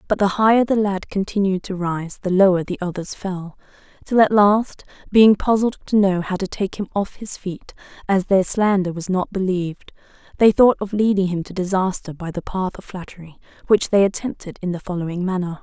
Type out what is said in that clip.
But the higher the lad continued to rise, the lower the others fell, till at last, being puzzled to know how to take him off his feet, as their slander was not believed, they thought of leading him to disaster by the path of flattery, which they attempted in the following manner.